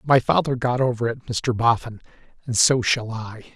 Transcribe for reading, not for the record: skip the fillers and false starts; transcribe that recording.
My father got over it, Mr. Boffin, and so shall I.